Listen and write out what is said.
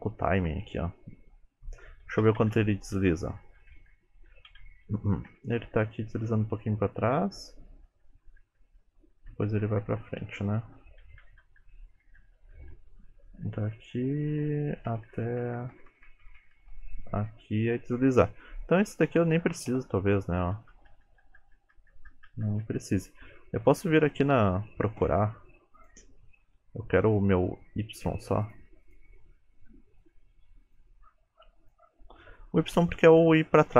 com o timing aqui, ó. Deixa eu ver quanto ele desliza. Ele tá aqui deslizando um pouquinho para trás. Depois ele vai para frente, né? Daqui até aqui é deslizar. Então esse daqui eu nem preciso, talvez, né? Ó. Não precise. Eu posso vir aqui na procurar. Eu quero o meu Y só. O Y porque é o ir para trás.